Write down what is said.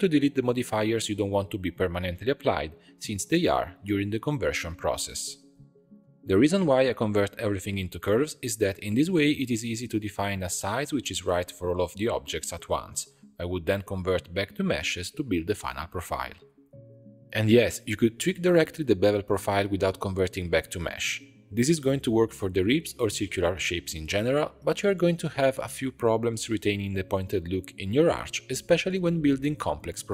to delete the modifiers you don't want to be permanently applied, since they are during the conversion process. The reason why I convert everything into curves is that in this way it is easy to define a size which is right for all of the objects at once. I would then convert back to meshes to build the final profile. And yes, you could tweak directly the bevel profile without converting back to mesh. This is going to work for the ribs or circular shapes in general, but you are going to have a few problems retaining the pointed look in your arch, especially when building complex profiles.